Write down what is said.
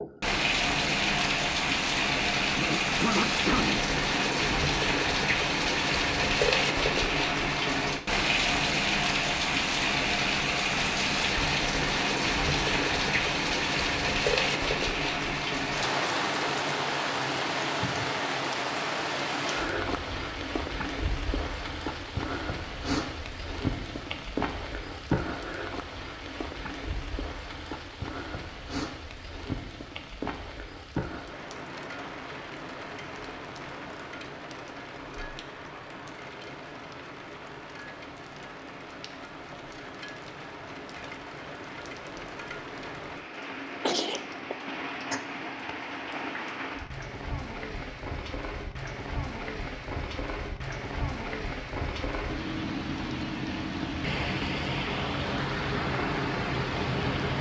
(no speech)